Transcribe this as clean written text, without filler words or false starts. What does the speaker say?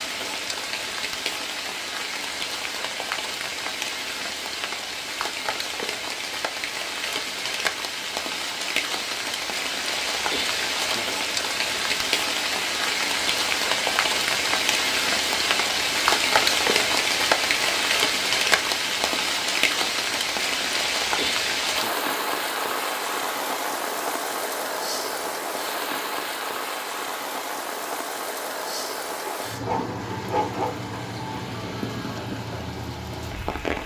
(no speech)